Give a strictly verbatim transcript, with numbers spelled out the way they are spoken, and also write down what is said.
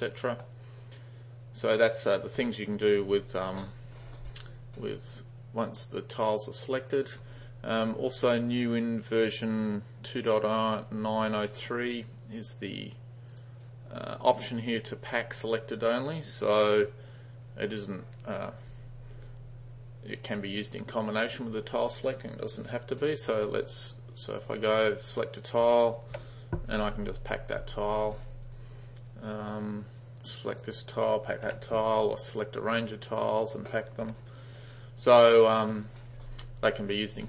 et cetera. So that's uh, the things you can do with um, with once the tiles are selected. Um, also new in version two point nine oh three is the uh, option here to pack selected only. So it isn't. Uh, it can be used in combination with the tile selecting. It doesn't have to be. So let's. So if I go select a tile, and I can just pack that tile. Um, select this tile, pack that tile, or select a range of tiles and pack them. So um, they can be used in